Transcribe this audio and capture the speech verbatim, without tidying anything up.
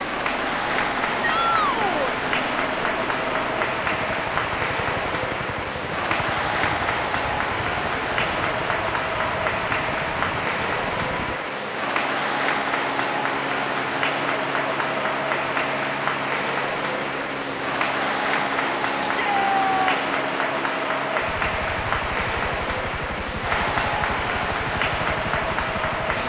(no speech)